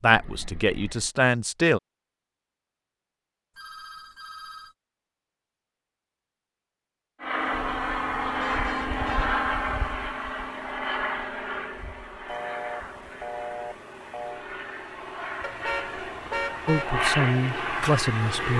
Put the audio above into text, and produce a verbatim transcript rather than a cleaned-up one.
That was to get you to stand still. Hope of some blessedness be